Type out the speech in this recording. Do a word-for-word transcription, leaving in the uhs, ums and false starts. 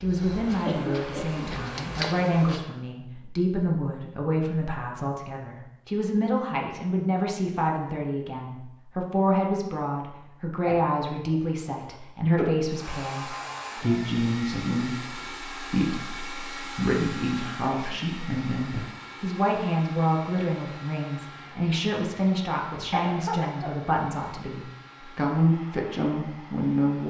He was within my view at the same time, at right angles from me, deep in the wood, away from the paths altogether. She was of middle height, and would never see five and thirty again. Her forehead was broad, her grey eyes were deeply set, and her face was pale. Eight James of them. Eight. Ready eight half sheep, I remember. His white hands were all glittering with rings, and his shirt was finished off with shining stones where the buttons ought to be. Come and fetch 'em when no